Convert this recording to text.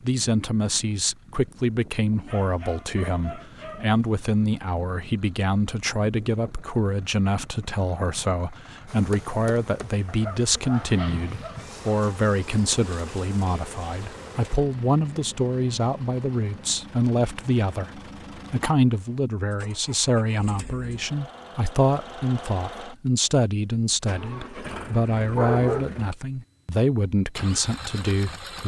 These intimacies quickly became horrible to him, and within the hour he began to try to give up courage enough to tell her so, and require that they be discontinued, or very considerably modified. I pulled one of the stories out by the roots and left the other, a kind of literary Caesarean operation. I thought, and studied, but I arrived at nothing. They wouldn't consent to do